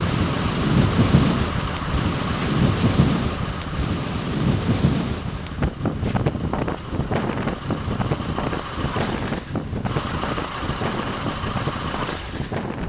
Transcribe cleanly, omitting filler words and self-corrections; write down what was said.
(no speech)